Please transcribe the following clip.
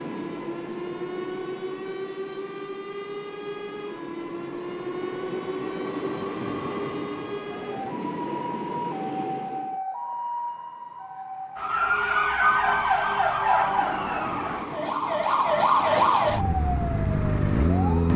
(no speech)